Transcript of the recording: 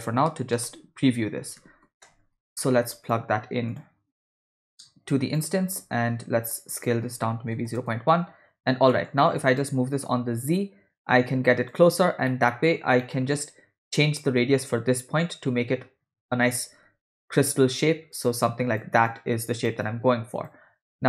for now to just preview this. So let's plug that in to the instance and let's scale this down to maybe 0.1. And all right, now if I just move this on the Z, I can get it closer, and that way I can just change the radius for this point to make it a nice crystal shape. So something like that is the shape that I'm going for.